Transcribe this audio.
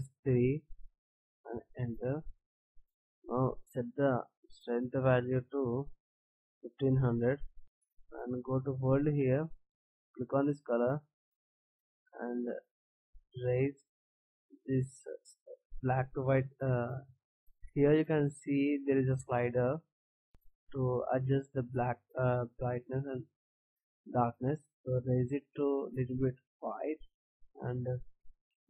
3 and enter. Now set the strength value to 1500 and go to world here, click on this color and raise this black to white. Here you can see there is a slider to adjust the black brightness and darkness, so raise it to little bit white and